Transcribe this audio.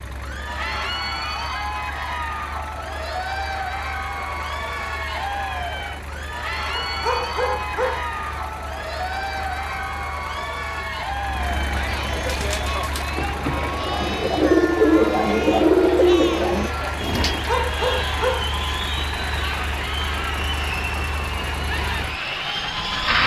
(no speech)